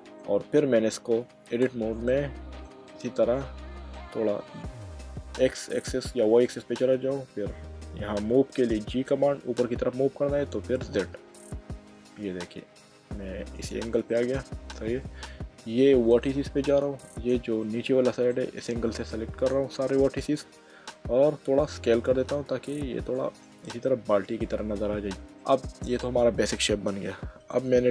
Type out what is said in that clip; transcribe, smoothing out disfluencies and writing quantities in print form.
और फिर मैंने इसको एडिट मोड में इसी तरह थोड़ा एक्स एक्सेस या वाई एक्सेस पे चला जाओ, फिर यहाँ मूव के लिए जी कमांड, ऊपर की तरफ मूव करना है तो फिर जेड। ये देखिए मैं इसी एंगल पे आ गया, सही है। ये वर्टिसेस पे जा रहा हूँ, ये जो नीचे वाला साइड है इस एंगल से सेलेक्ट कर रहा हूँ सारे वर्टिसेस और थोड़ा स्केल कर देता हूँ ताकि ये थोड़ा इसी तरह बाल्टी की तरह नज़र आ जाए। अब ये तो हमारा बेसिक शेप बन गया। अब मैंने